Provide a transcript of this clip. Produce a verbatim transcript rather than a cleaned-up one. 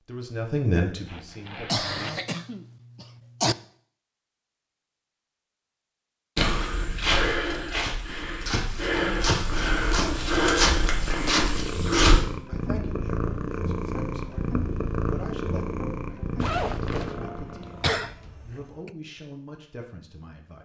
There was nothing then to be seen but... You have always shown much deference to my advice.